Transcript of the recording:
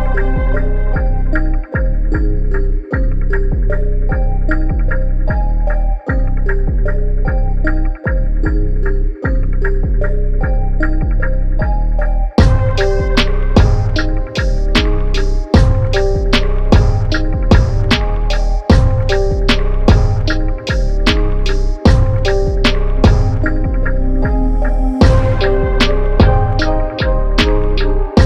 (no speech)